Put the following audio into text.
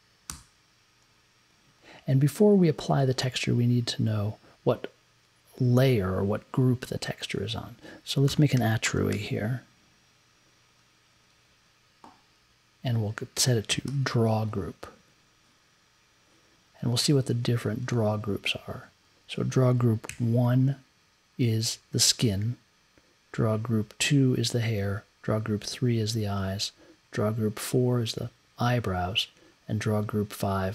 And before we apply the texture, we need to know what layer or what group the texture is on. So let's make an attrui here. And we'll set it to draw group. And we'll see what the different draw groups are. So draw group 1 is the skin. Draw group 2 is the hair. Draw group 3 is the eyes. Draw group 4 is the eyebrows. And draw group 5